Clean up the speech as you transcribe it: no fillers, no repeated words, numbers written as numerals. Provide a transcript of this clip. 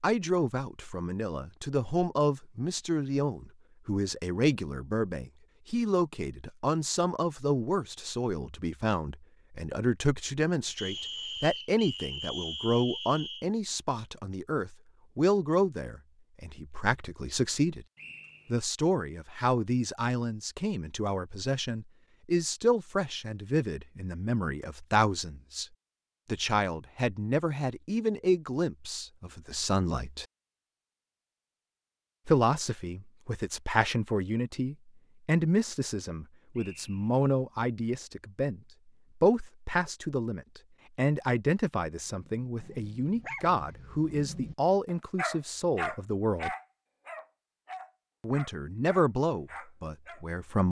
I drove out from Manila to the home of Mr. Leon, who is a regular Burbank. He located on some of the worst soil to be found and undertook to demonstrate that anything that will grow on any spot on the earth will grow there, and he practically succeeded. The story of how these islands came into our possession is still fresh and vivid in the memory of thousands. The child had never had even a glimpse of the sunlight. Philosophy, with its passion for unity, and mysticism, with its mono-ideistic bent, both pass to the limit and identify the something with a unique God who is the all-inclusive soul of the world. Winter never blow, but where from